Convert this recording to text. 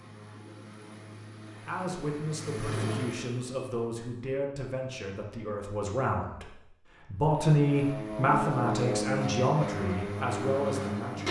has witnessed the persecutions of those who dared to venture that the earth was round. Botany, mathematics, and geometry, as well as the natural